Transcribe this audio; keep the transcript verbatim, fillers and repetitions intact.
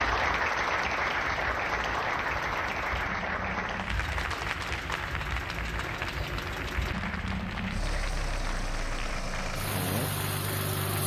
(no speech)